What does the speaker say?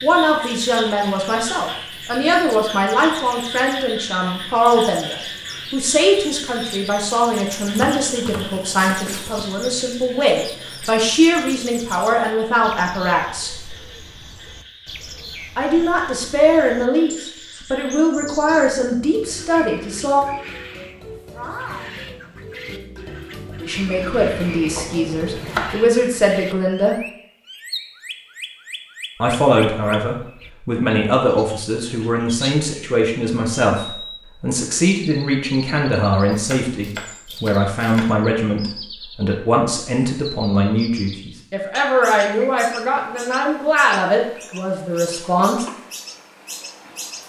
One of these young men was myself, and the other was my lifelong friend and chum, Carl Bender, who saved his country by solving a tremendously difficult scientific puzzle in a simple way, by sheer reasoning power and without apparatus. I do not despair in the least, but it will require some deep study to solve. We should make quit from these skeezers, the wizard said to Glinda. I followed, however, with many other officers who were in the same situation as myself, and succeeded in reaching Kandahar in safety, where I found my regiment, and at once entered upon my new duties. If ever I knew I'd forgotten, and I'm glad of it, was the response.